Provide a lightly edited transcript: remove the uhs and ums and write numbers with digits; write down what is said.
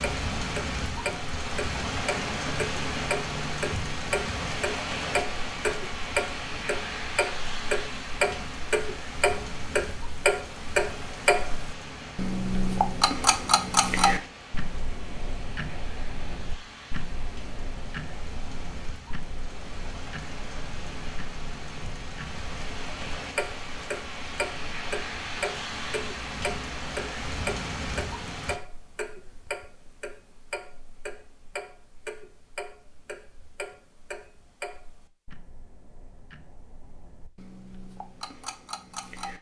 (no speech)